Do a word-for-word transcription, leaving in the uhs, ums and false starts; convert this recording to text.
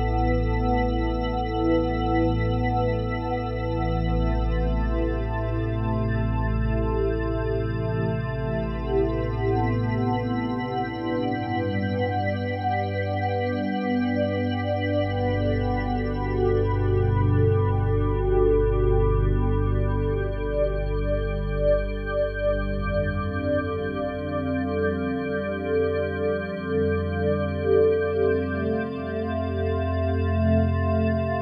(no speech)